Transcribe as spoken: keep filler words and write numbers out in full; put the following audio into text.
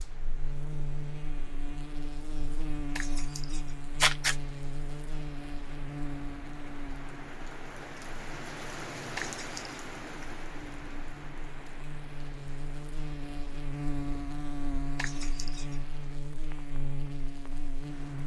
(no speech)